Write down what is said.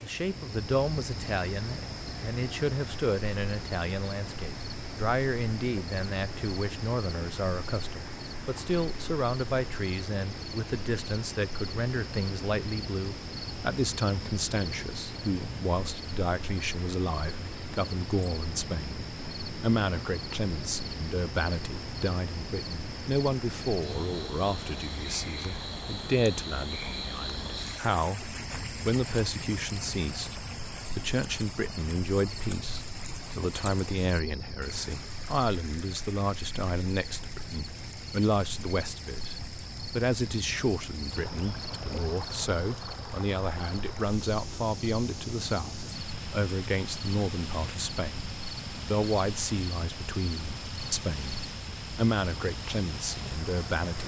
The shape of the dome was Italian, and it should have stood in an Italian landscape, drier indeed than that to which northerners are accustomed, but still surrounded by trees, and with a distance that could render things lightly blue. At this time Constantius, who, whilst Diocletian was alive, governed Gaul and Spain, a man of great clemency and urbanity, died in Britain. No one before or after Julius Caesar had dared to land upon the island. How, when the persecution ceased, the Church in Britain enjoyed peace till the time of the Arian heresy. Ireland is the largest island next to Britain, and lies to the west of it, but as it is shorter than Britain to the north, so, on the other hand, it runs out far beyond it to the south, over against the northern part of Spain, though a wide sea lies between them and Spain. A man of great clemency and urbanity